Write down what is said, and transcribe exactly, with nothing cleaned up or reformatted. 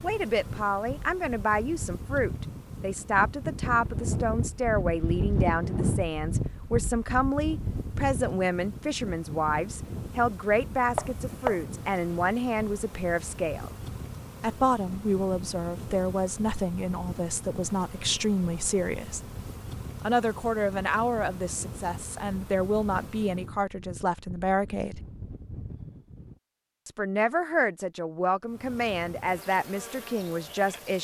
Wait a bit, Polly. I'm going to buy you some fruit. They stopped at the top of the stone stairway leading down to the sands, where some comely peasant women, fishermen's wives, held great baskets of fruits, and in one hand was a pair of scales. At bottom, we will observe, there was nothing in all this that was not extremely serious. Another quarter of an hour of this success, and there will not be any cartridges left in the barricade. Jasper never heard such a welcome command as that Mister King was just issuing.